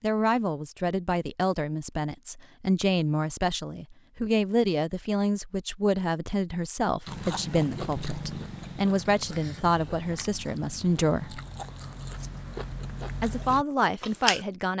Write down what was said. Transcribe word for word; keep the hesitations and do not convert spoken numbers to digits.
Their arrival was dreaded by the elder Miss Bennets, and Jane more especially, who gave Lydia the feelings which would have attended herself had she been the culprit, and was wretched in the thought of what her sister must endure. As the fall of the life and fight had gone